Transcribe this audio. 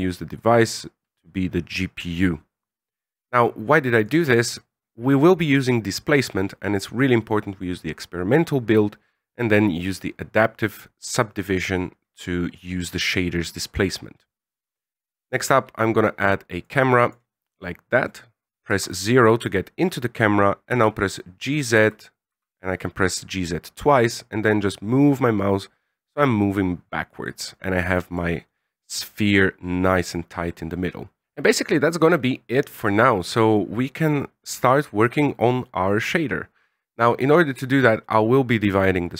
use the device to be the GPU. Now, why did I do this? We will be using displacement, and it's really important we use the experimental build and then use the adaptive subdivision to use the shader's displacement. Next up, I'm going to add a camera like that. Press 0 to get into the camera, and now press GZ, and I can press GZ twice, and then just move my mouse so I'm moving backwards, and I have my sphere nice and tight in the middle. And basically that's going to be it for now, so we can start working on our shader. Now, in order to do that, I will be dividing the